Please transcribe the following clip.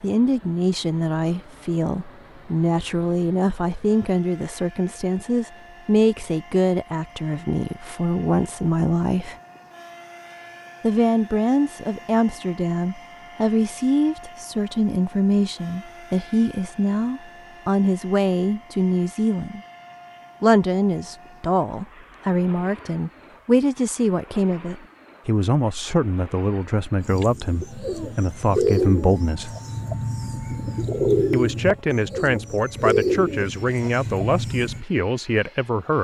The indignation that I feel, naturally enough, I think, under the circumstances, makes a good actor of me for once in my life. The Van Brands of Amsterdam have received certain information that he is now on his way to New Zealand. London is dull, I remarked, and waited to see what came of it. He was almost certain that the little dressmaker loved him, and the thought gave him boldness. He was checked in his transports by the churches ringing out the lustiest peals he had ever heard.